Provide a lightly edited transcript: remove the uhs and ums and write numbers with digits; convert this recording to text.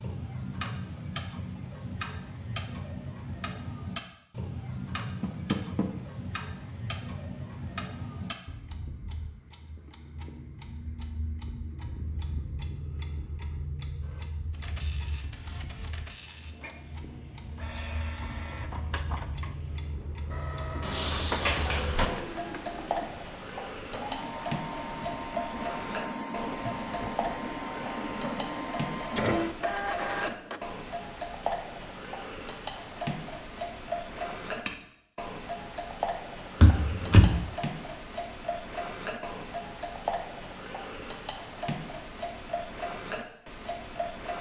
(no speech)